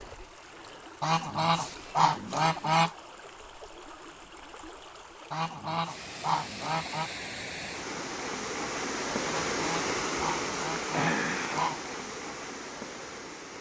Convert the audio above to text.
(no speech)